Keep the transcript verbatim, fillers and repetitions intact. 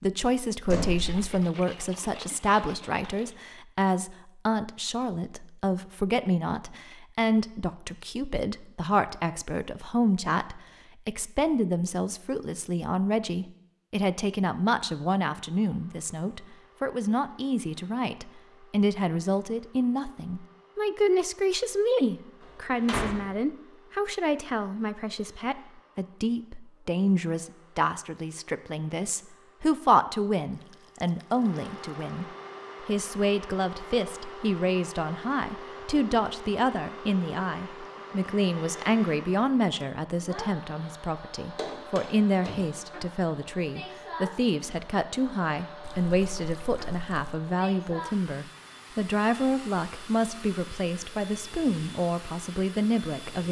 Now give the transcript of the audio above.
The choicest quotations from the works of such established writers as Aunt Charlotte of Forget-Me-Not and Doctor Cupid, the heart expert of Home Chat, expended themselves fruitlessly on Reggie. It had taken up much of one afternoon, this note, for it was not easy to write, and it had resulted in nothing. "My goodness gracious me!" cried Missus Madden. "How should I tell, my precious pet?" A deep, dangerous, dastardly stripling this, who fought to win, and only to win. His suede-gloved fist he raised on high, to dot the other in the eye. McLean was angry beyond measure at this attempt on his property, for in their haste to fell the tree, the thieves had cut too high and wasted a foot and a half of valuable timber. The driver of luck must be replaced by the spoon or possibly the niblick of